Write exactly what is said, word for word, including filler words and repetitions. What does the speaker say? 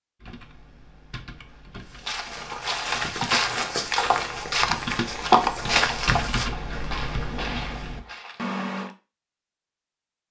(no speech)